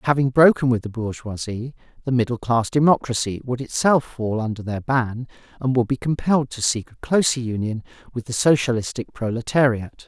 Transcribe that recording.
Having broken with the bourgeoisie, the middle-class democracy would itself fall under their ban and would be compelled to seek a closer union with the socialistic proletariat.